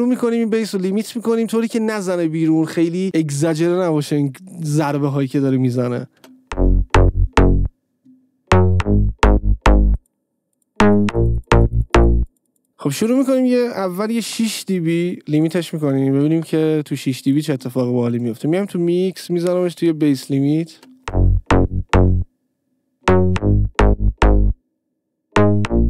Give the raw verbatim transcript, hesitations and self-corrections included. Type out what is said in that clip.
رو میکنیم این بیس رو لیمیت میکنیم طوری که نزنه بیرون، خیلی اگزاجره نباشه این ضربه هایی که داره میزنه. خب شروع میکنیم یه اول یه شش دی بی لیمیتش میکنیم ببینیم که تو شش دی بی چه اتفاق باحالی میفته. میام تو میکس میذارمش توی بیس لیمیت،